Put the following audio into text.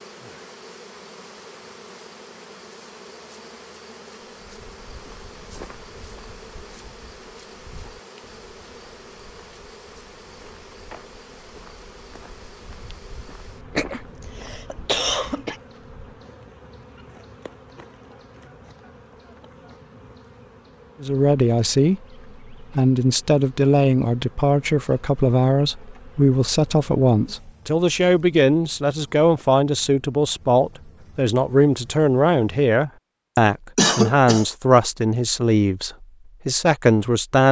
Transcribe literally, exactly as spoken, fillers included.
Is already, I see, and instead of delaying our departure for a couple of hours, we will set off at once. Till the show begins, let us go and find a suitable spot. There's not room to turn round here. Back and hands thrust in his sleeves. His seconds were standing